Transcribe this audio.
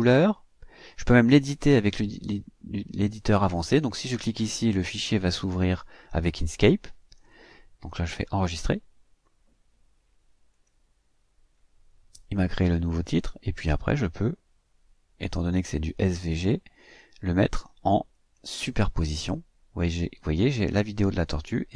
couleurs. Je peux même l'éditer avec l'éditeur avancé. Donc si je clique ici, le fichier va s'ouvrir avec Inkscape. Donc là je fais enregistrer. Il m'a créé le nouveau titre. Et puis après je peux, étant donné que c'est du SVG, le mettre en superposition. Vous voyez, j'ai la vidéo de la tortue.